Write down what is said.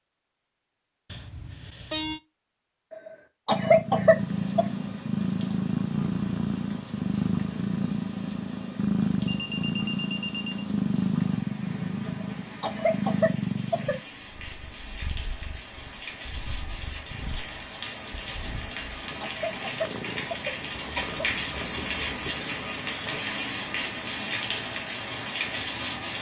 (no speech)